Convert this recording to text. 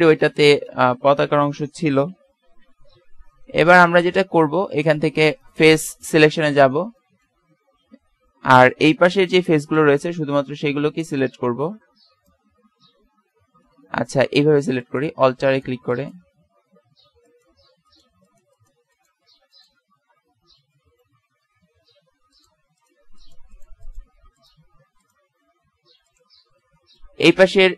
ওইটাতে পতাকার অংশ ছিল। এবার আমরা যেটা করব, এখান থেকে ফেস সিলেকশনে যাব, আর এই পাশে যে ফেসগুলো রয়েছে শুধুমাত্র সেগুলোকে সিলেক্ট করব। আচ্ছা, এইভাবে সিলেক্ট করি, অল্টারে ক্লিক করে। এই পাশের